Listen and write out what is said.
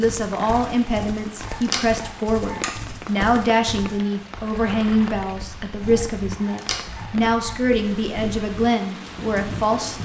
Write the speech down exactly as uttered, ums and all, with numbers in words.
Regardless of all impediments, he pressed forward, now dashing beneath overhanging boughs at the risk of his neck, now skirting the edge of a glen where a false